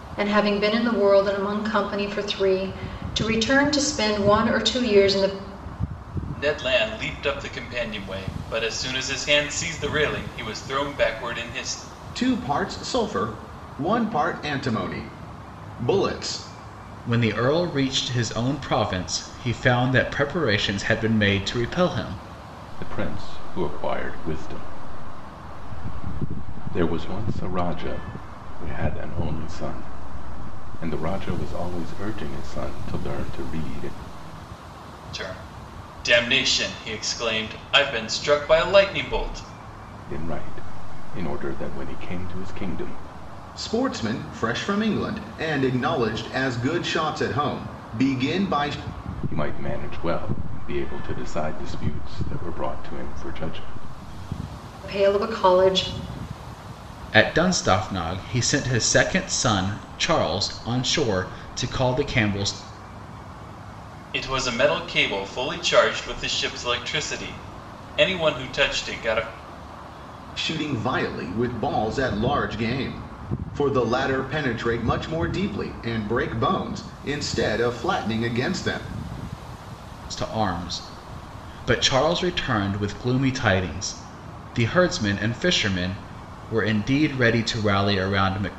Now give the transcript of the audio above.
and having been in the world and among company for 3, to return to spend 1 or 2 years in the... Ned Land leaped up the companionway, but as soon as his hand seized the railing, he was thrown backward and hissed. 2 parts sulfur, 1 part antimony. Bullets. When the Earl reached his own province, he found that preparations had been made to repel him. The prince who acquired wisdom. There was once a Raja who had an only son, and the Raja was always urging his son to learn to read. Damnation, he exclaimed, I've been struck by a lightning bolt. Then write, in order that when he came to his kingdom... Sportsmen, fresh from England, and acknowledged as good shots at home, begin by... He might manage well, and be able to decide disputes that were brought to him for judgment. Pale of a college. At Dunstaffnage, he sent his second son, Charles, on shore to call the Campbells. It was a metal cable fully charged with the ship's electricity. Anyone who touched it got a... Shooting vilely with balls at large game, for the latter penetrate much more deeply and break bones instead of flattening against them. To arms. But Charles returned with gloomy tidings. The herdsmen and fishermen were indeed ready to rally around